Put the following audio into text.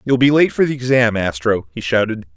"You'll be late for the exam, Astro," he shouted.